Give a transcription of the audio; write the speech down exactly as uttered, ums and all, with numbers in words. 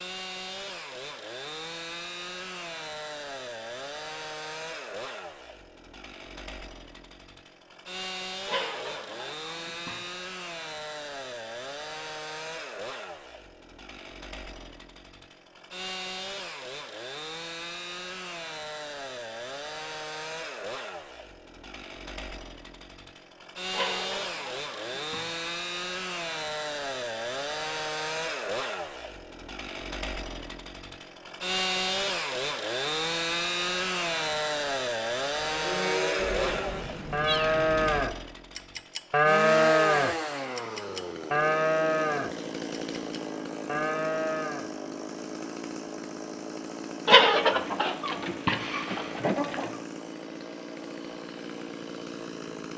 (no speech)